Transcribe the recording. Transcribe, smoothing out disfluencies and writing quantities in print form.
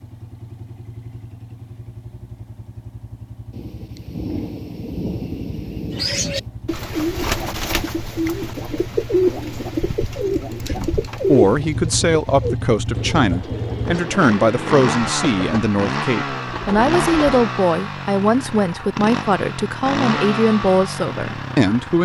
Or he could sail up the coast of China and return by the frozen sea and the North Cape. When I was a little boy, I once went with my father to call on Adrian Bolsover, and who